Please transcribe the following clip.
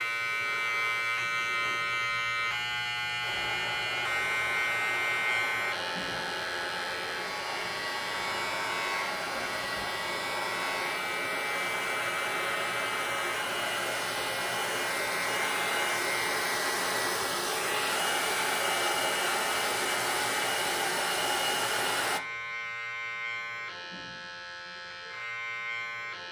(no speech)